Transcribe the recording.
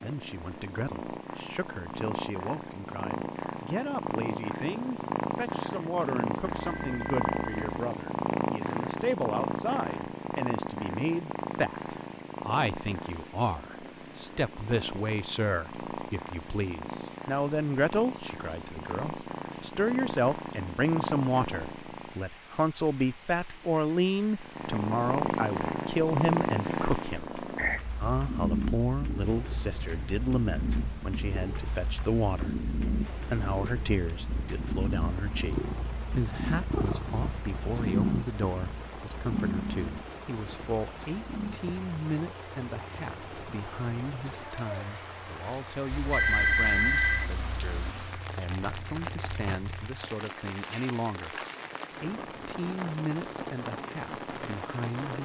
Then she went to Gretel, shook her till she awoke, and cried, "Get up, lazy thing! Fetch some water and cook something good for your brother. He is in the stable outside, and is to be made fat." "I think you are. Step this way, sir, if you please." "Now then, Gretel," she cried to the girl, "stir yourself and bring some water. Let Hansel be fat or lean, tomorrow I will kill him and cook him." Ah, how the poor little sister did lament when she had to fetch the water, and how her tears did flow down her cheek. His hat was off before he opened the door, his comforter too. He was full 18 minutes and a half behind his time. "Well, I'll tell you what, my friend," said Scrooge, "I am not going to stand this sort of thing any longer. 18 minutes and a half behind his